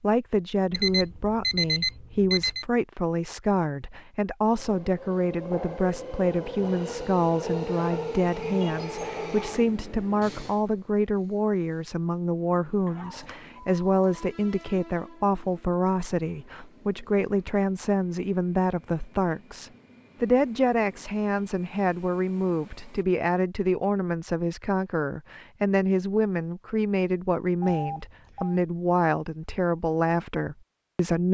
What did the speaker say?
Like the Jed who had brought me, he was frightfully scarred, and also decorated with a breastplate of human skulls and dried dead hands, which seemed to mark all the greater warriors among the Warhoons, as well as to indicate their awful ferocity, which greatly transcends even that of the Tharks. The dead Jedak's hands and head were removed, to be added to the ornaments of his conqueror, and then his women cremated what remained, amid wild and terrible laughter.